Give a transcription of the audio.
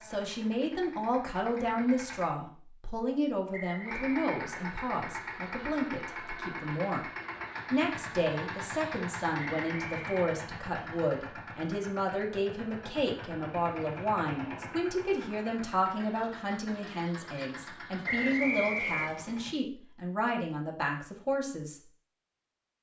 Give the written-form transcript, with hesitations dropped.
So she made them all cuddle down in the straw, pulling it over them with her nose and paws like a blanket to keep them warm. Next day, the second son went into the forest to cut wood, and his mother gave him a cake and a bottle of wine. Squinty could hear them talking about hunting the hens' eggs, and feeding the little calves and sheep, and riding on the backs of horses.